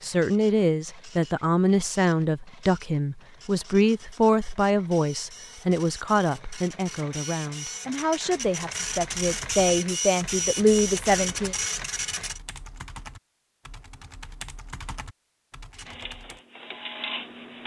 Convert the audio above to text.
Certain it is that the ominous sound of "duck him" was breathed forth by a voice, and it was caught up and echoed around. And how should they have suspected it, they who fancied that Louis XVII...